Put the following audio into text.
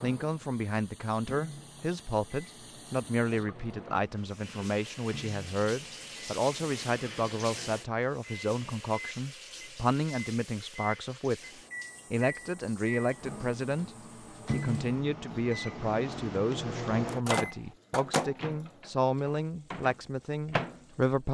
Lincoln from behind the counter, his pulpit, not merely repeated items of information which he had heard, but also recited Bogorel's satire of his own concoction, punning and emitting sparks of wit. Elected and re-elected president, he continued to be a surprise to those who shrank from levity. Hog-sticking, sawmilling, blacksmithing, river